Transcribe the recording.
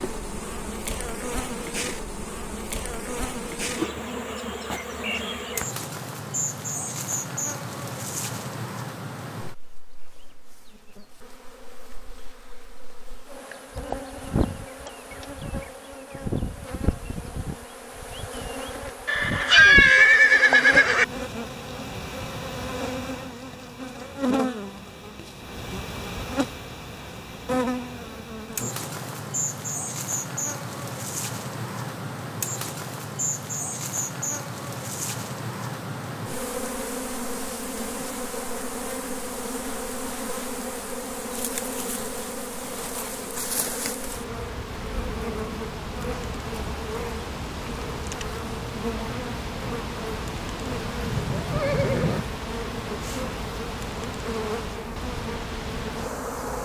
(no speech)